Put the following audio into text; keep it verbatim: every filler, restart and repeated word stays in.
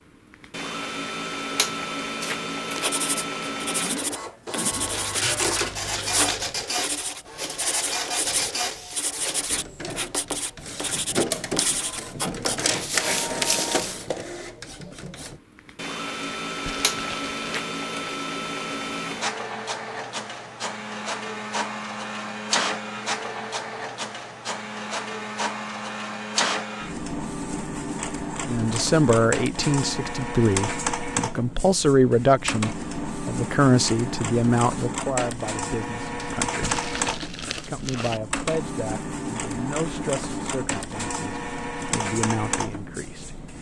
In December eighteen sixty-three, the compulsory reduction of the currency to the amount required by the business of the country, accompanied by a pledge that, under no stress of circumstances, would the amount be increased.